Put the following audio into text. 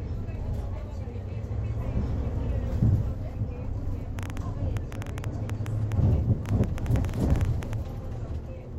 (no speech)